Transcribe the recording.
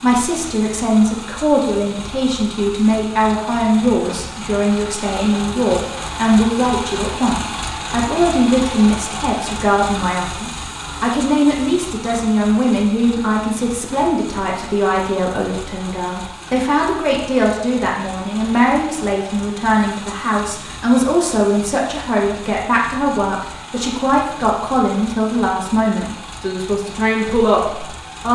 My sister extends a cordial invitation to you to make our home yours during your stay in New York, and will write you at once. I've already written Miss Tebbs regarding my offer. I could name at least a dozen young women whom I consider splendid types of the ideal Overton girl. They found a great deal to do that morning, and Mary was late in returning to the house, and was also in such a hurry to get back to her work that she quite forgot Colin until the last moment. So was the train pull up?